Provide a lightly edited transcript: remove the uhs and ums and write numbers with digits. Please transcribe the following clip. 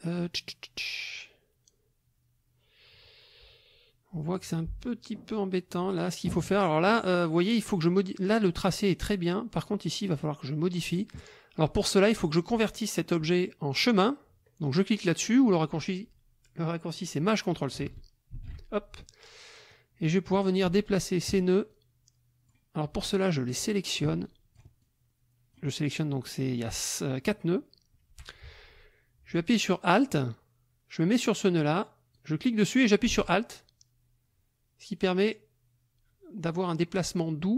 On voit que c'est un petit peu embêtant là ce qu'il faut faire. Alors là, vous voyez, il faut que je modifie. Là, le tracé est très bien. Par contre, ici, il va falloir que je modifie. Alors pour cela, il faut que je convertisse cet objet en chemin. Donc je clique là-dessus, ou le raccourci c'est Maj CTRL-C. Hop. Et je vais pouvoir venir déplacer ces nœuds. Alors pour cela, je les sélectionne. Je sélectionne donc il y a 4 nœuds. Je vais appuyer sur Alt. Je me mets sur ce nœud-là. Je clique dessus et j'appuie sur Alt. Ce qui permet d'avoir un déplacement doux